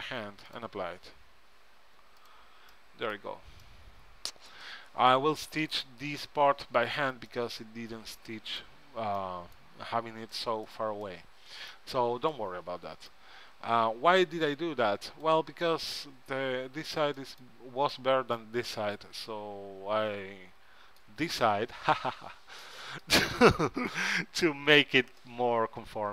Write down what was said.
hand and apply it. There you go. I will stitch this part by hand because it didn't stitch having it so far away, so don't worry about that. Why did I do that? Well, because this side was better than this side, so I decide to make it more conforming.